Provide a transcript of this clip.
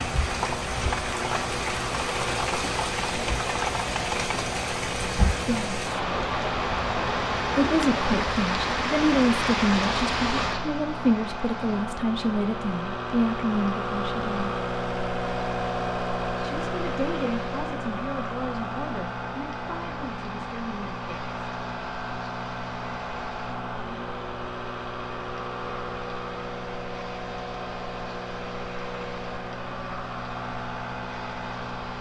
It wasn't quite finished. Vanita was sticking it. She's probably her little fingers bit it the last time she laid it down, the afternoon before she died. She was going to day getting closets and bureau drawers in order, and in 5 months it was fairly in chaos.